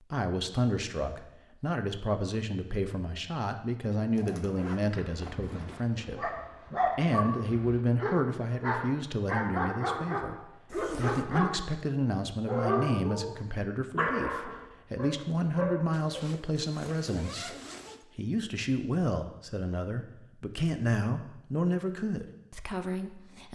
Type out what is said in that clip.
I was thunderstruck, not at his proposition to pay for my shot, because I knew that Billy meant it as a token of friendship, and that he would have been hurt if I had refused to let him do me this favor, but at the unexpected announcement of my name as a competitor for beef, at least 100 miles from the place of my residence. "He used to shoot well," said another, "but can't now, nor never could." It's covering.